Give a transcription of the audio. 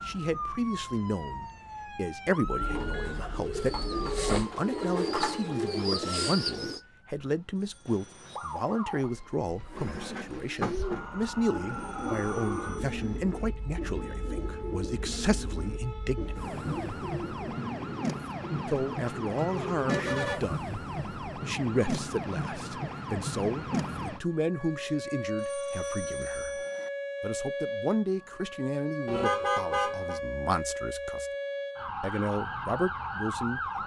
She had previously known, as everybody had known in the house, that some unacknowledged proceedings of yours in London had led to Miss Gwilt's voluntary withdrawal from her situation. Miss Neely, by her own confession, and quite naturally, I think, was excessively indignant. So, after all the harm she has done, she rests at last, and so the two men whom she has injured have forgiven her. Let us hope that one day Christianity will abolish all these monstrous customs. Paganel, Robert Wilson,